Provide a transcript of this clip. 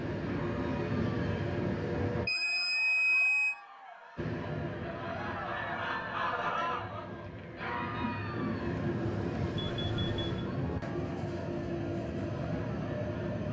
(no speech)